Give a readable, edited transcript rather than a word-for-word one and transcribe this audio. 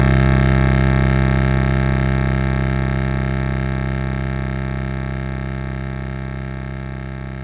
(no speech)